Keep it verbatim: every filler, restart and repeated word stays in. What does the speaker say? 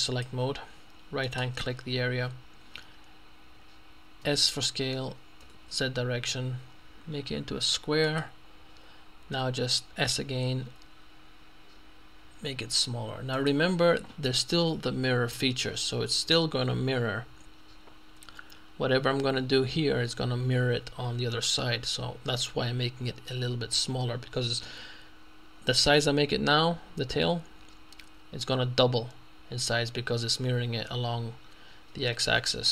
select mode, right hand click the area, S for scale, Z direction, make it into a square. Now just S again, make it smaller. Now remember, there's still the mirror feature, so it's still going to mirror whatever I'm going to do here. Is going to mirror it on the other side, so that's why I'm making it a little bit smaller, because the size I make it now, the tail, it's going to double in size because it's mirroring it along the x-axis.